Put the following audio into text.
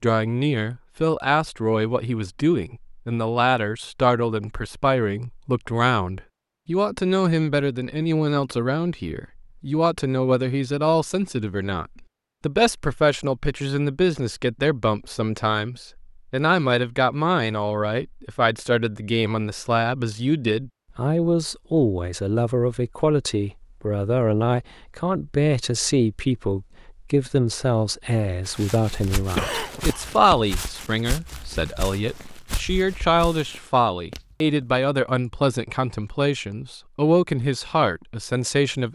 Drawing near, Phil asked Roy what he was doing, and the latter, startled and perspiring, looked round. "You ought to know him better than anyone else around here. You ought to know whether he's at all sensitive or not. The best professional pitchers in the business get their bumps sometimes, and I might have got mine all right if I'd started the game on the slab as you did." "I was always a lover of equality, brother, and I can't bear to see people give themselves airs without any right." "It's folly, Springer," said Elliot. "Sheer childish folly." Aided by other unpleasant contemplations, awoke in his heart a sensation of